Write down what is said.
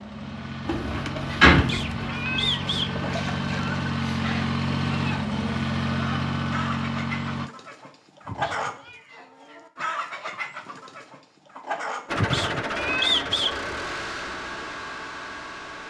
(no speech)